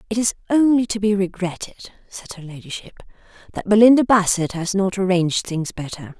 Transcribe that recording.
"It is only to be regretted," said her ladyship, "that Belinda Bassett has not arranged things better.